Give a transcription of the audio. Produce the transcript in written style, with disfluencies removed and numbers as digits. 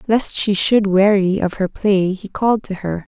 lest she should weary of her play, he called to her,